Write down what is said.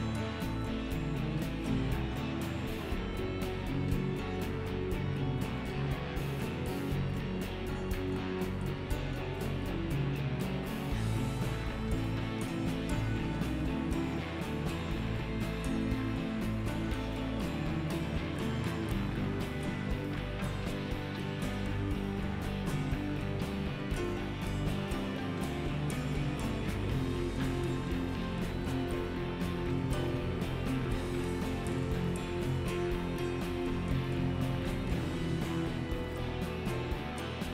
(no speech)